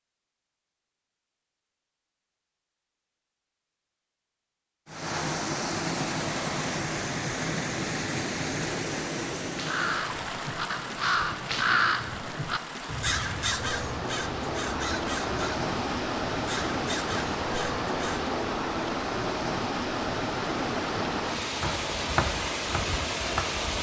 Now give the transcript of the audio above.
(no speech)